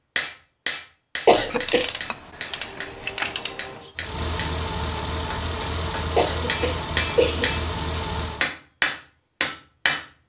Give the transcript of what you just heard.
(no speech)